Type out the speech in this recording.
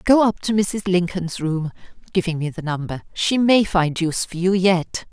Go up to Mrs. Lincoln's room, giving me the number. She may find use for you yet.